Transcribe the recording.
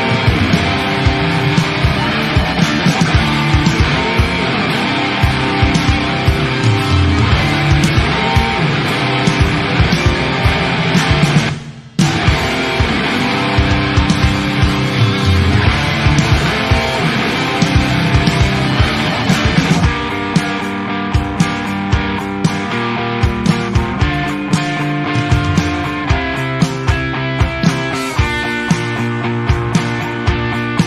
(no speech)